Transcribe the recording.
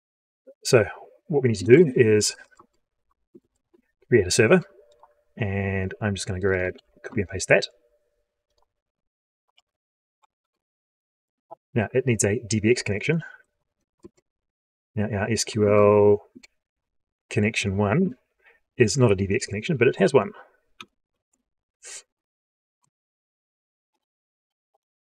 So what we need to do is create a server, and I'm just going to grab, copy and paste that. Now it needs a DBX connection. Now our SQL connection 1 is not a DBX connection, but it has one.